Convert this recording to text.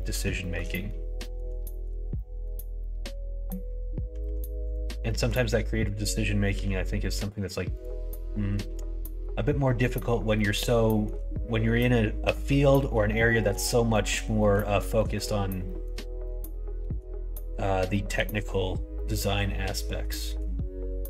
decision making. And sometimes that creative decision making, I think, is something that's like a bit more difficult when you're in a field or an area that's so much more focused on the technical design aspects.